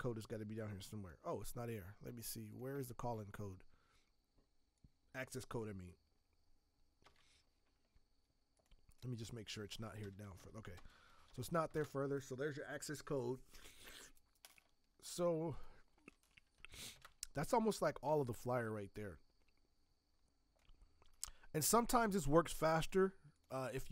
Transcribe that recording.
code has got to be down here somewhere. Oh, it's not here. Let me see. Where is the call-in code? Access code, I mean. Let me just make sure it's not here down further. Okay. So it's not there further. So there's your access code. So that's almost like all of the flyer right there. And sometimes this works faster if